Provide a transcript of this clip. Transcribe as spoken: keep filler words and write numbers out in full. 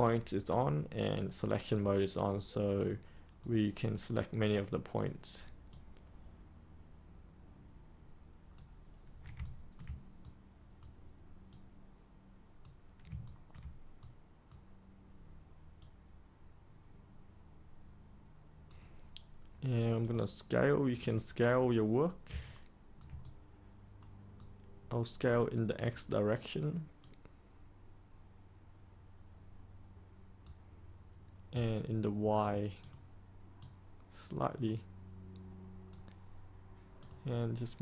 point is on and selection mode is on, so we can select many of the points. And I'm gonna scale. You can scale your work. I'll scale in the X direction. And in the Y slightly. And just